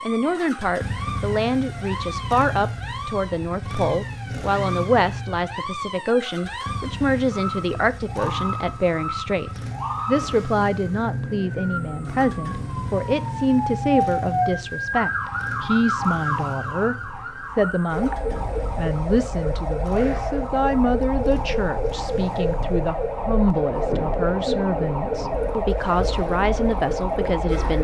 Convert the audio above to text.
In the northern part, the land reaches far up toward the North Pole, while on the west lies the Pacific Ocean, which merges into the Arctic Ocean at Bering Strait. This reply did not please any man present, for it seemed to savor of disrespect. "Peace, my daughter," said the monk, "and listen to the voice of thy mother the Church speaking through the humblest of her servants." "Will be caused to rise in the vessel because it has been